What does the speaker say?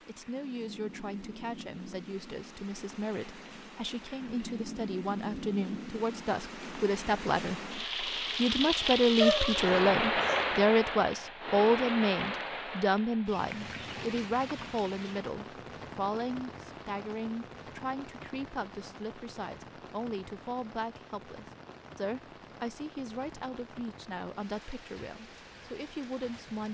"It's no use your trying to catch him," said Eustace to Mrs. Merritt, as she came into the study one afternoon towards dusk with a step-ladder. "You'd much better leave Peter alone." There it was, old and maimed, dumb and blind, with a ragged hole in the middle, crawling, staggering, trying to creep up the slippery sides, only to fall back helpless. "Sir, I see he's right out of reach now on that picture rail, so if you wouldn't mind